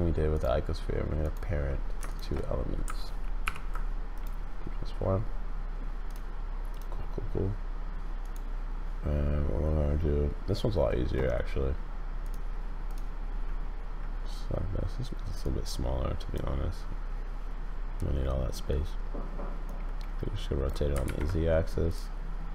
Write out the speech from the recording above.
we did with the icosphere. We're going to parent the 2 elements. Transform. Cool. And what we're going to do, this one's a lot easier actually. Just like this. This one's a little bit smaller, to be honest. We don't need all that space. We're just going to rotate it on the Z axis.